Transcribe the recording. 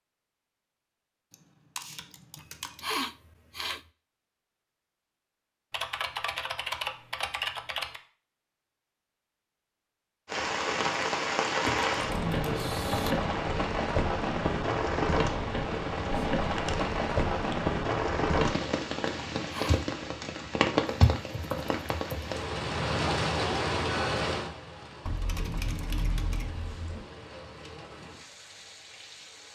(no speech)